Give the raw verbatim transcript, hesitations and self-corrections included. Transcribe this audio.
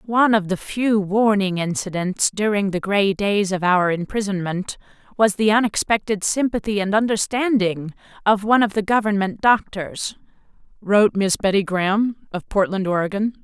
One of the few warning incidents during the grey days of our imprisonment was the unexpected sympathy and understanding of one of the government doctors, wrote Miss Betty Graham of Portland, Oregon.